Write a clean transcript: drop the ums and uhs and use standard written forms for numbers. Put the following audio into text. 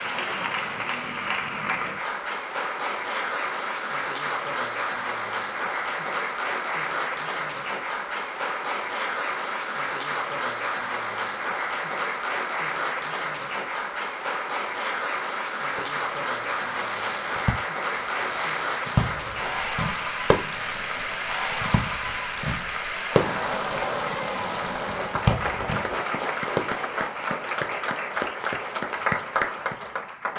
(no speech)